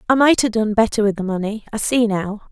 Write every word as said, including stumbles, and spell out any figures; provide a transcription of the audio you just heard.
I might have done better with the money, I see now.